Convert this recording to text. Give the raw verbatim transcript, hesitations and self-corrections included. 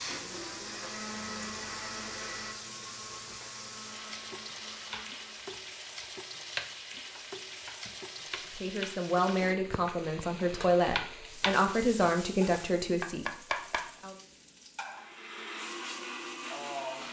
Paid her some well-merited compliments on her toilette and offered his arm to conduct her to a seat.